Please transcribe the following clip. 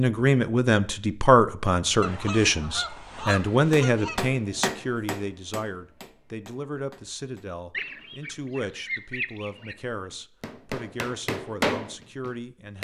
an agreement with them to depart upon certain conditions. And when they had obtained the security they desired, they delivered up the citadel, into which the people of Machaerus put a garrison for their own security and